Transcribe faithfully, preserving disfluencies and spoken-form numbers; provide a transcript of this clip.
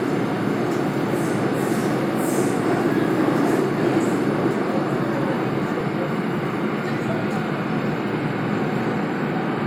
(no speech)